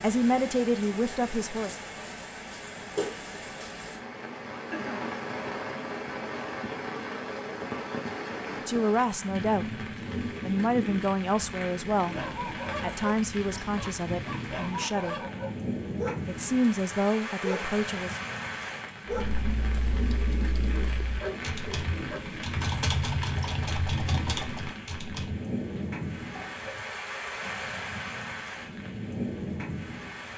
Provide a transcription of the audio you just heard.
As he meditated, he lifted up his foot. To Arras, no doubt, but he might have been going elsewhere as well. At times he was conscious of it, and he shuddered. It seems as though, at the approach of his...